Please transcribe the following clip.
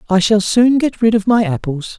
I shall soon get rid of my apples.